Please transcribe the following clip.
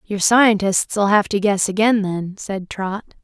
"Your scientists will have to guess again then," said Trot.